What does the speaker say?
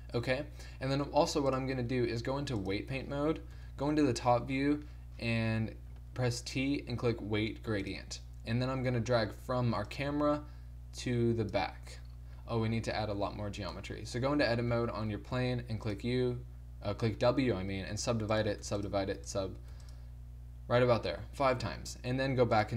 Okay, and then also what I'm going to do is go into weight paint mode, go into the top view, and press T and click weight gradient. And then I'm going to drag from our camera to the back. Oh, we need to add a lot more geometry. So go into edit mode on your plane and click W, and subdivide it, right about there, 5 times. And then go back